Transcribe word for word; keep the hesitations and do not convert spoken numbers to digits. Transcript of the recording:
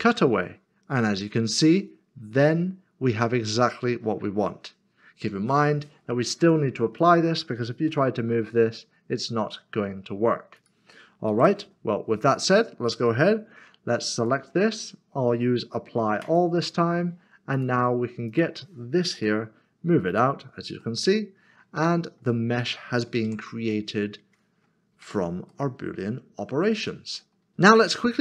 cutaway. And as you can see, then we have exactly what we want. Keep in mind that we still need to apply this, because if you try to move this, it's not going to work. All right, well, with that said, let's go ahead. Let's select this. I'll use apply all this time. And now we can get this here, move it out, as you can see, and the mesh has been created from our Boolean operations. Now let's quickly